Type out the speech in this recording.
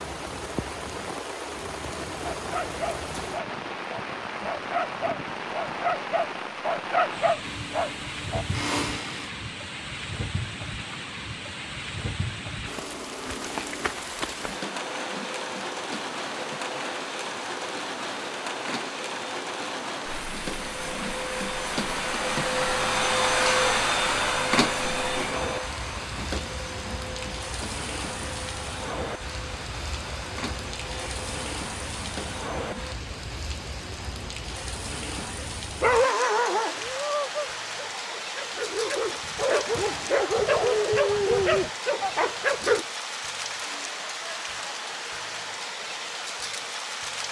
(no speech)